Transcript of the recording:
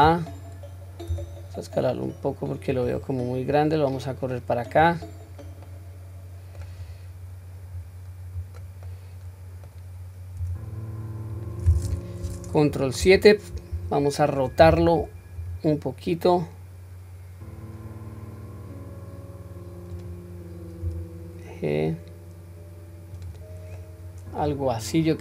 Vamos a escalarlo un poco porque lo veo como muy grande. Lo vamos a correr para acá. Control 7. Vamos a rotarlo un poquito. Algo así yo